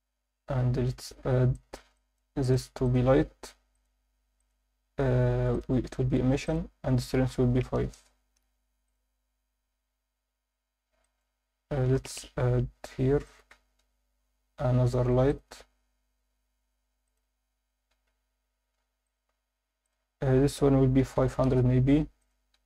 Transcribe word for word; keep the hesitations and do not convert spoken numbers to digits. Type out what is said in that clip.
and let's add this to be light. Uh, it will be emission and the strength will be five. Uh, let's add here another light. Uh, this one will be five hundred maybe.